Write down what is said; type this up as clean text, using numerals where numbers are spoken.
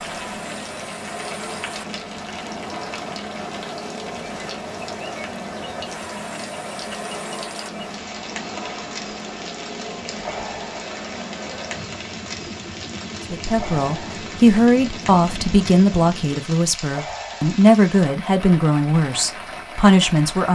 With Pepperell, he hurried off to begin the blockade of Louisbourg. Never Good had been growing worse. Punishments were